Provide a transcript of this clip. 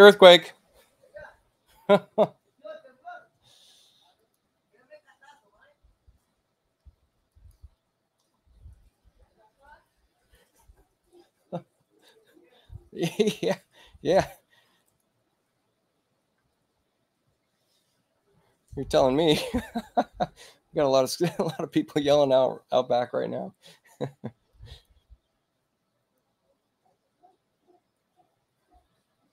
Earthquake. Yeah. You're telling me. We got a lot of people yelling out back right now.